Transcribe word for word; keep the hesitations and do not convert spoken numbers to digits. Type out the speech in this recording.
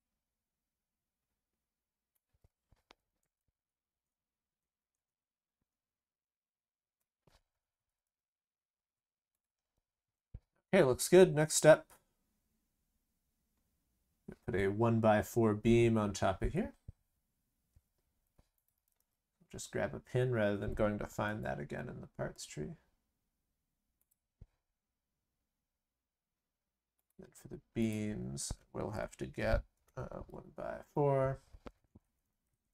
Okay, looks good. Next step. Put a one by four beam on top of here. Just grab a pin rather than going to find that again in the parts tree. And for the beams, we'll have to get uh, one by four.